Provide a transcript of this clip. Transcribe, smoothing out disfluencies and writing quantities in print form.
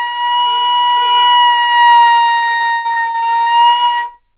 (no speech)